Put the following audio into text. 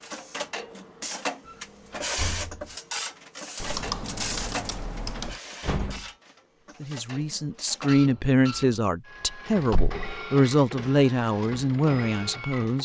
His recent screen appearances are terrible, the result of late hours and worry, I suppose.